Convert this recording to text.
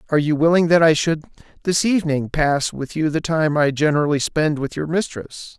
Are you willing that I should this evening pass with you the time I generally spend with your mistress?"